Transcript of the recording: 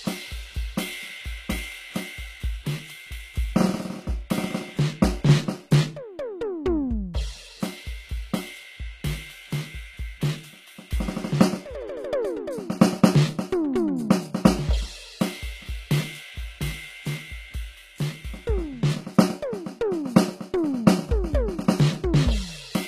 (no speech)